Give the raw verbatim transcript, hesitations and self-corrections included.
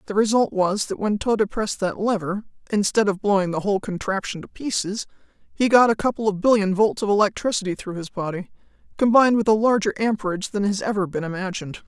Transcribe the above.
The result was that when Toda pressed that lever, instead of blowing the whole contraption to pieces, he got a couple of billion volts of electricity through his body, combined with a larger amperage than has ever been imagined.